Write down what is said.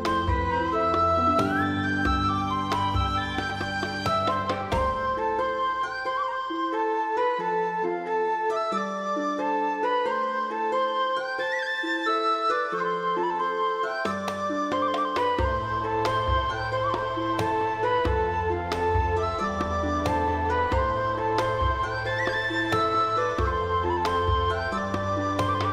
(no speech)